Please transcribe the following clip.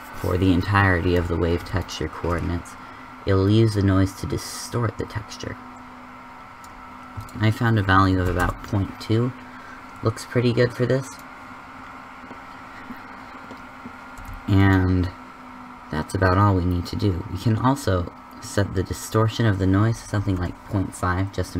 for the entirety of the wave texture coordinates, it'll use the noise to distort the texture. I found a value of about 0.2. Looks pretty good for this. And that's about all we need to do. We can also set the distortion of the noise to something like 0.5 just to